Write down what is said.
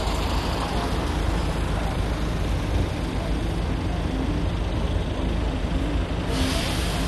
(no speech)